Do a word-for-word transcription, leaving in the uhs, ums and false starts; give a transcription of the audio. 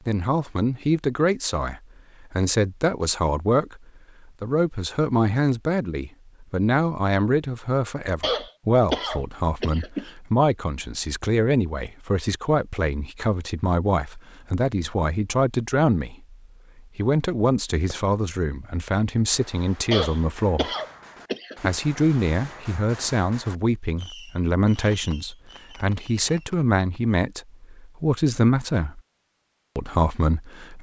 Then Halfman heaved a great sigh, and said that was hard work. The rope has hurt my hands badly, but now I am rid of her for ever. Well, thought Halfman, my conscience is clear anyway, for it is quite plain he coveted my wife, and that is why he tried to drown me. He went at once to his father's room and found him sitting in tears on the floor. As he drew near he heard sounds of weeping and lamentations, and he said to a man he met, "What is the matter?" Thought Halfman,